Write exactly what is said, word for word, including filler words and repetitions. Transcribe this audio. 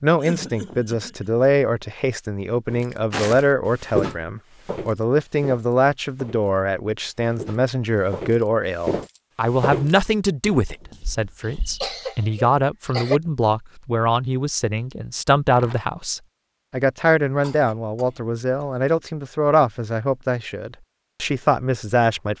No instinct bids us to delay or to hasten the opening of the letter or telegram, or the lifting of the latch of the door at which stands the messenger of good or ill. "I will have nothing to do with it," said Fritz, and he got up from the wooden block whereon he was sitting and stumped out of the house. "I got tired and run down while Walter was ill, and I don't seem to throw it off as I hoped I should." She thought Missus Ashe might